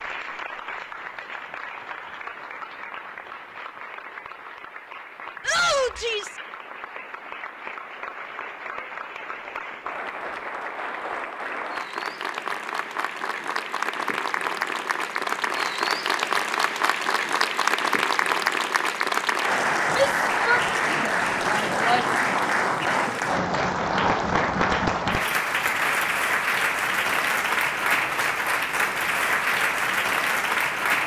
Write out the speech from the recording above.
Oh, jeez!